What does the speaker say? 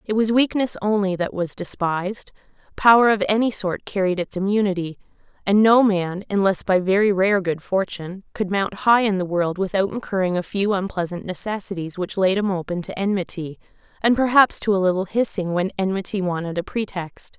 It was weakness only that was despised. Power of any sort carried its immunity, and no man, unless by very rare good fortune, could mount high in the world without incurring a few unpleasant necessities which laid him open to enmity, and perhaps to a little hissing when enmity wanted a pretext.